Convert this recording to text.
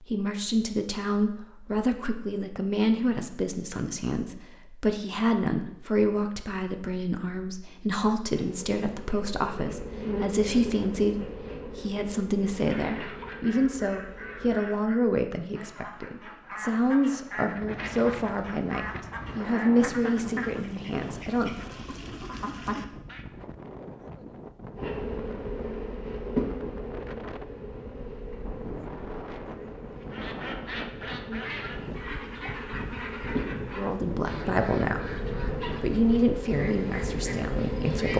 He marched into the town rather quickly, like a man who has business on his hands. But he had none, for he walked by the Brandon Arms and halted and stared at the post office, as if he fancied he had something to say there. Even so, he had a longer wait than he expected. Sounds are heard so far by night. You have Miss Ray's secret in your hands. I don't... world in Black Bible now. But you needn't fear me, Master Stanley, answered